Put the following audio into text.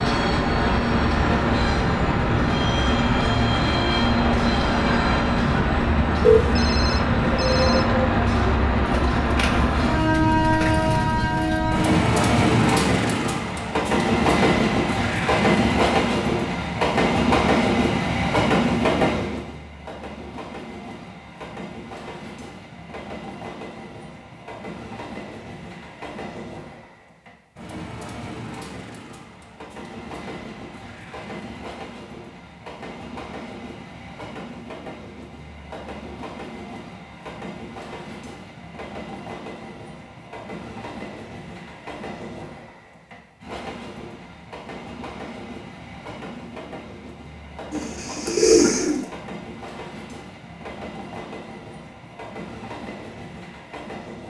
(no speech)